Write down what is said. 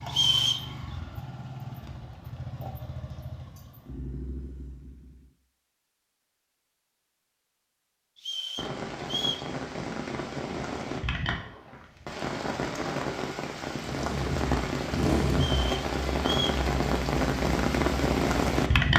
(no speech)